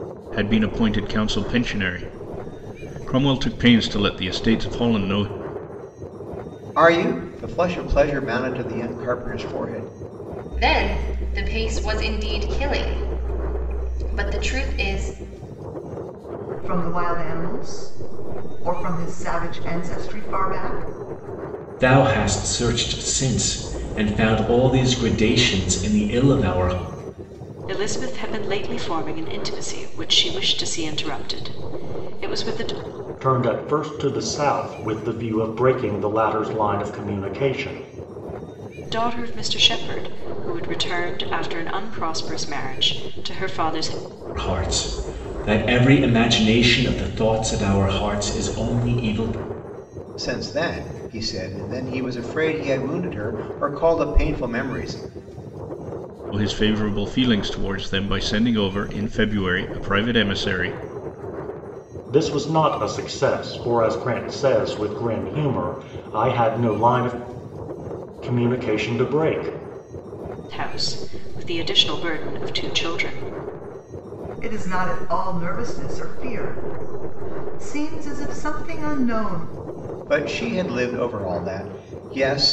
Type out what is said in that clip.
had been appointed council pensionary. Cromwell took pains to let the estates of Holland know. Are you? The flush of pleasure mounted to the young carpenter's forehead. Then, the pace was indeed killing. But the truth is... From the wild animals? Or from his savage ancestry far back? Thou hast searched since, and found all these gradations in the ill of our... Elizabeth had been lately forming an intimacy which she wished to see interrupted. It was with the... Turned at first to the south with the view of breaking the latter's line of communication. Daughter of Mr. Shepherd, who had returned after an unprosperous marriage to her father's hearts, that every imagination of the thoughts of our hearts is only evil. Since then, he said, and then he was afraid he had wounded her or called up painful memories. His favorable feelings towards them by sending over, in February, a private emissary. This was not a success, for as Grant says with grim humor, I had no line of communication to break. House, with the additional burden of 2 children. It is not at all nervousness or fear. Seems as if something unknown. But she had lived over all that. Yes,